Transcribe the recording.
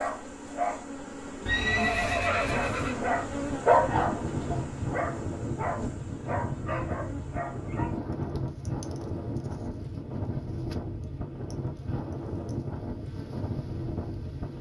(no speech)